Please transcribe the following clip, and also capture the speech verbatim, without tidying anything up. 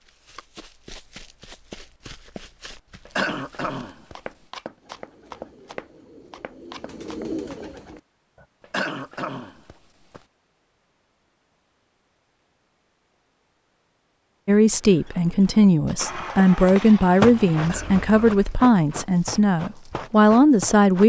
Very steep and continuous, unbroken by ravines and covered with pines and snow. While on the side we